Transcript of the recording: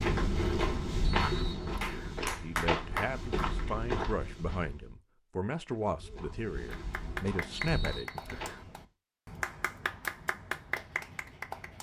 He left half of his fine brush behind him, for Master Wasp the Terrier made a snap at it